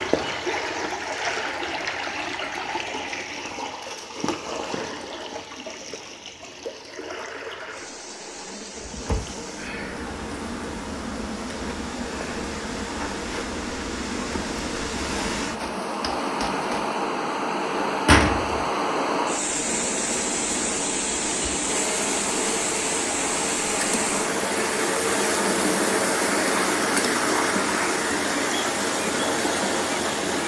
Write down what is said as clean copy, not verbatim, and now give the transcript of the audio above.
(no speech)